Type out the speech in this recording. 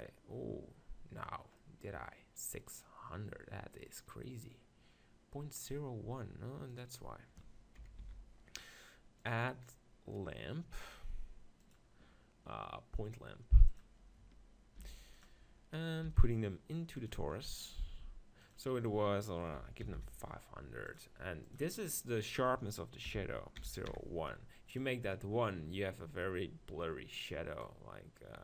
Oh, now did I? 600. That is crazy. 0.01. That's why. Add lamp. Point lamp. And putting them into the torus. So it was giving them 500, and this is the sharpness of the shadow, 0.1. If you make that 1, you have a very blurry shadow, like